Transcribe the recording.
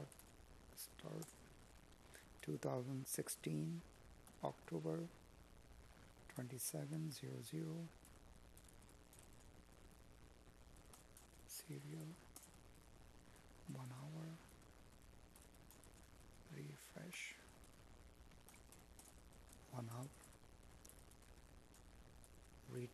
start 2016 October 2700 serial 1 hour refresh 1 hour read